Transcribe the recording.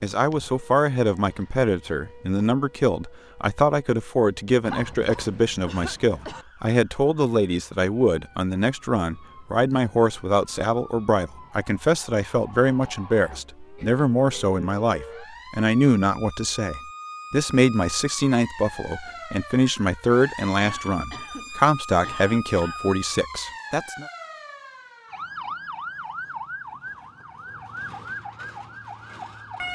As I was so far ahead of my competitor in the number killed, I thought I could afford to give an extra exhibition of my skill. I had told the ladies that I would, on the next run, ride my horse without saddle or bridle. I confess that I felt very much embarrassed, never more so in my life, and I knew not what to say. This made my 69th buffalo and finished my third and last run, Comstock having killed 46. That's not